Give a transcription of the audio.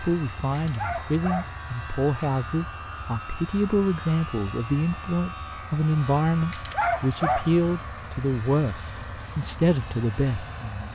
People we find in prisons and poorhouses are pitiable examples of the influence of an environment which appealed to the worst instead of to the best in them.